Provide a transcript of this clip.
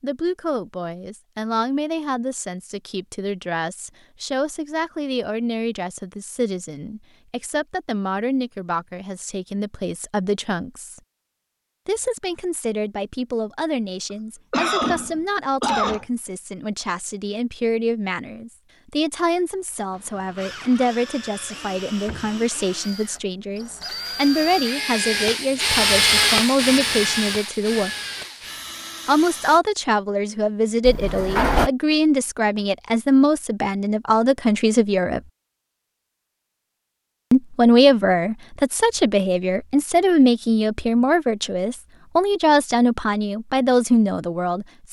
The Blue Coat Boys, and long may they have the sense to keep to their dress, show us exactly the ordinary dress of the citizen, except that the modern knickerbocker has taken the place of the trunks. This has been considered by people of other nations as a custom not altogether consistent with chastity and purity of manners. The Italians themselves, however, endeavor to justify it in their conversations with strangers, and Baretti has of late years published a formal vindication of it to the world. Almost all the travelers who have visited Italy agree in describing it as the most abandoned of all the countries of Europe. When we aver that such a behavior, instead of making you appear more virtuous, only draws down upon you by those who know the world